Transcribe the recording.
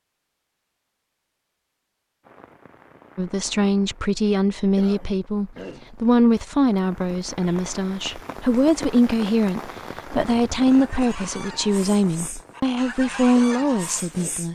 Of the strange, pretty, unfamiliar people, the one with fine eyebrows and a moustache. Her words were incoherent, but they attained the purpose at which she was aiming. "Why have we fallen lower?" said Nicholas.